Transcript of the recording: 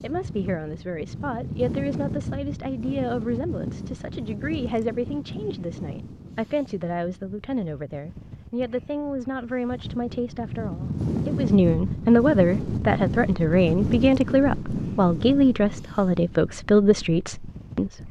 It must be here on this very spot, yet there is not the slightest idea of resemblance. To such a degree has everything changed this night. I fancied that I was the lieutenant over there, and yet the thing was not very much to my taste after all. It was noon, and the weather, that had threatened to rain, began to clear up, while gaily dressed holiday folks filled the streets.